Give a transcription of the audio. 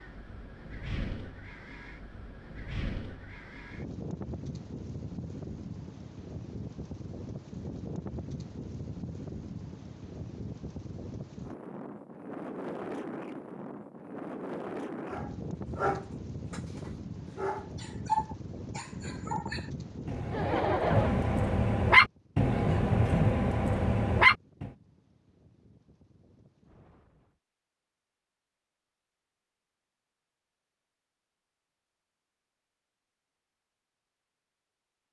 (no speech)